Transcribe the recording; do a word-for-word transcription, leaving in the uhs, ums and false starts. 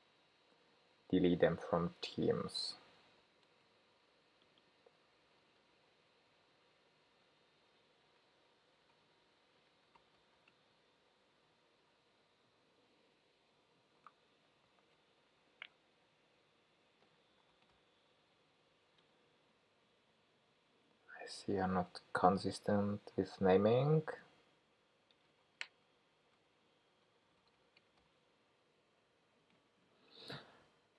delete them from Teams. I see I'm not consistent with naming.